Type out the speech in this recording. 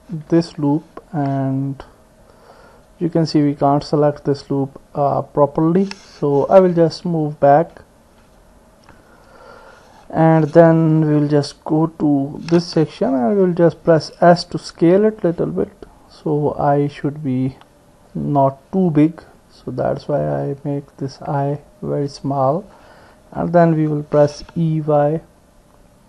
this loop, and you can see we can't select this loop properly, so I will just move back, and then we will just go to this section and we will just press S to scale it little bit. So I should be not too big, so that's why I make this eye very small, and then we will press EY